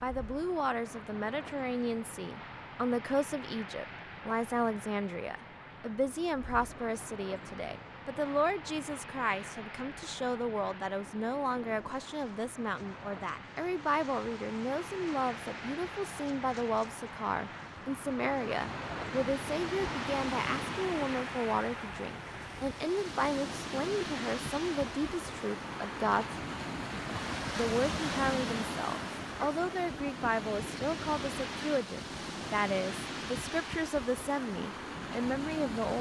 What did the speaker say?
By the blue waters of the Mediterranean Sea, on the coast of Egypt, lies Alexandria, a busy and prosperous city of today. But the Lord Jesus Christ had come to show the world that it was no longer a question of this mountain or that. Every Bible reader knows and loves that beautiful scene by the well of Sychar in Samaria, where the Savior began by asking a woman for water to drink, and ended by explaining to her some of the deepest truths of God's the Word entirely themselves. Although their Greek Bible is still called the Septuagint, that is, the Scriptures of the 70, in memory of the Old